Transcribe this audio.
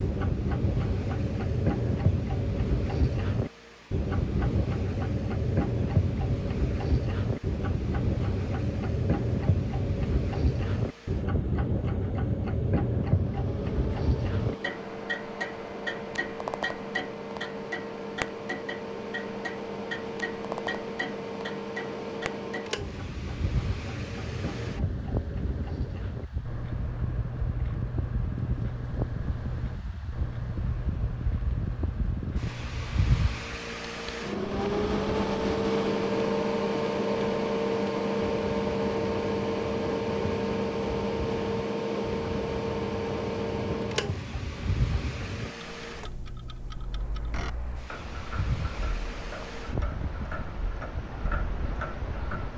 (no speech)